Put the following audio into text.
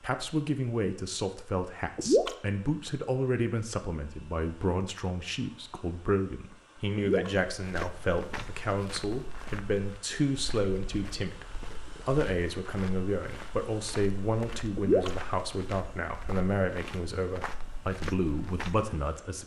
Hats were giving way to soft felt hats, and boots had already been supplemented by broad strong shoes called brogan. He knew that Jackson now felt that the council had been too slow and too timid. Other aides were coming or going, but all save 1 or 2 windows of the house were dark now, and the merrymaking was over. Light blue with butternut as